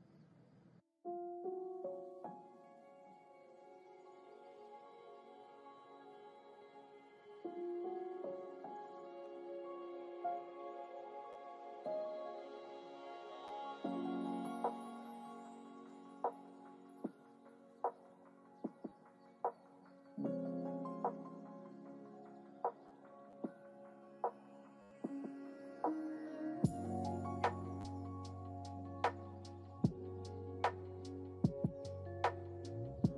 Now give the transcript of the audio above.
(no speech)